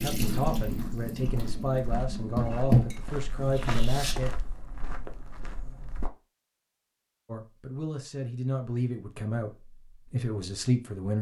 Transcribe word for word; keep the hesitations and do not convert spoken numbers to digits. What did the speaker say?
Captain Toppin, who had taken his spyglass and gone aloft at the first cry from the masthead. But Willis said he did not believe it would come out, if it was asleep for the winter.